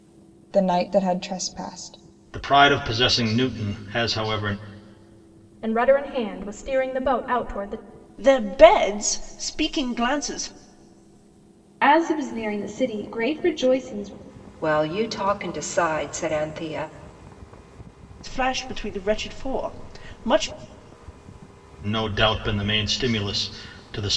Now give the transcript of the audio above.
The Knight that had trespassed. The pride of possessing Newton has, however... And rudder in hand was steering the boat out toward the... Their beds, speaking glances. As he was nearing the city, great rejoicings... Well, you talk and decide, said Anthea. It flashed between the wretched four. Much... No doubt been the main stimulus to the